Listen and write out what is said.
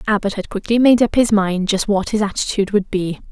Abbott had quickly made up his mind just what his attitude would be.